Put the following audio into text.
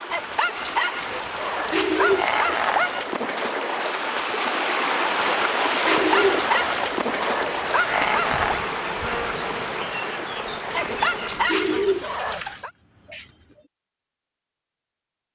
(no speech)